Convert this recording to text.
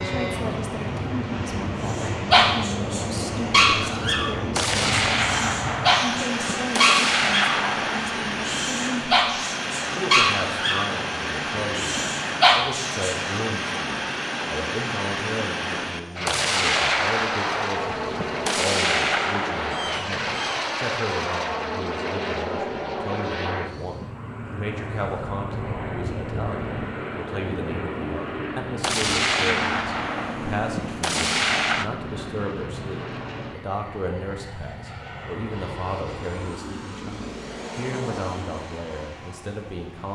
Schweitzer is the return principle that Major Cavalcanti, who is an Italian, will tell you the name of the atmosphere passage from them, not to disturb their sleep. The doctor and nurse pass, or even the father carrying the sleeping child. Here, Madame Danglars, instead of being calm,